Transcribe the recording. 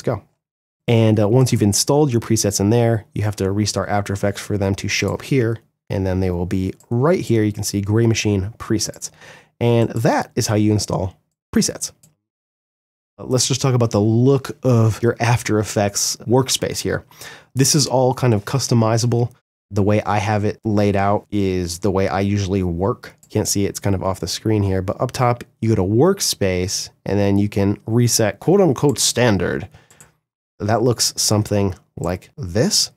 go. And once you've installed your presets in there, you have to restart After Effects for them to show up here. And then they will be right here. You can see Gray Machine presets. And that is how you install presets. Let's just talk about the look of your After Effects workspace here. This is all kind of customizable. The way I have it laid out is the way I usually work. You can't see it, it's kind of off the screen here, but up top, you go to Workspace, and then you can reset quote unquote standard. That looks something like this.